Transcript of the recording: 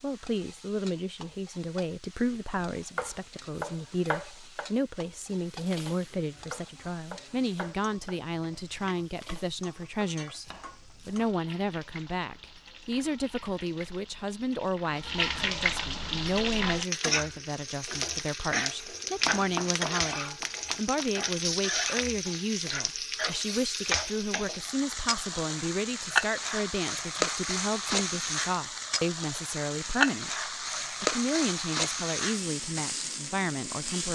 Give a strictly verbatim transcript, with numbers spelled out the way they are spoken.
Well pleased, the little magician hastened away to prove the powers of the spectacles in the theater, no place seeming to him more fitted for such a trial. Many had gone to the island to try and get possession of her treasures, but no one had ever come back. Ease or difficulty with which husband or wife makes an adjustment in no way measures the worth of that adjustment for their partners. Next morning was a holiday, and Barbier was awake earlier than usual, as she wished to get through her work as soon as possible and be ready to start for a dance which was to be held some distance off. It was necessarily permanent. A chameleon changes color easily to match its environment or temporary